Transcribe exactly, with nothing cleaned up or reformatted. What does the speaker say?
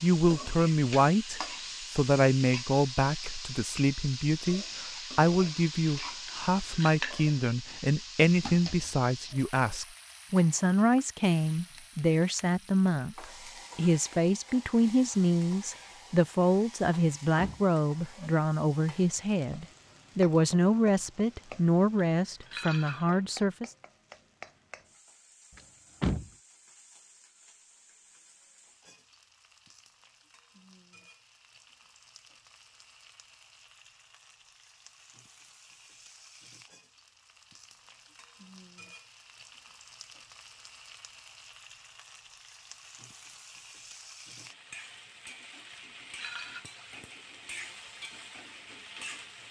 You will turn me white, so that I may go back to the Sleeping Beauty. I will give you half my kingdom and anything besides you ask." When sunrise came, there sat the monk, his face between his knees, the folds of his black robe drawn over his head. There was no respite nor rest from the hard surface.